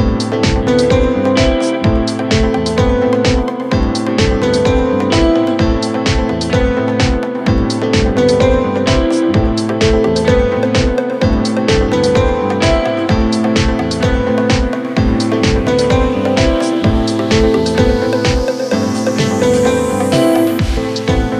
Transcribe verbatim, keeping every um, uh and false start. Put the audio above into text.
(no speech)